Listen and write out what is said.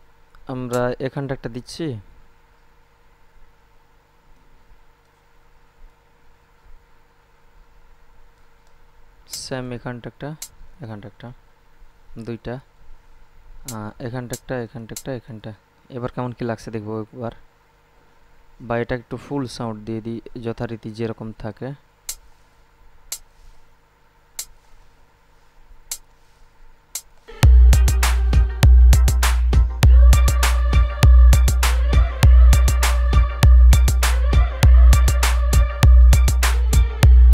আমরা এখানটা একটা দিচ্ছি, সেম এখানটা একটা, এখানটা একটা, দুইটা, এখানটা একটা, এখানটা একটা, এখানটা। এবার কেমন কি লাগছে দেখবো একবার। বা এটা একটু ফুল সাউন্ড দিয়ে দিই যথারীতি যেরকম থাকে।